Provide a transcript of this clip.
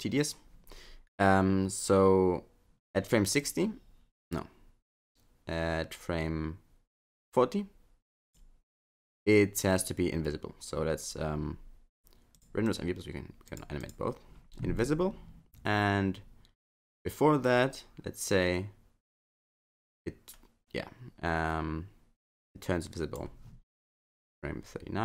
tedious. So at frame 60, no, at frame 40, it has to be invisible. So let's renders and views. We can animate both invisible, and before that, let's say it turns visible frame 39.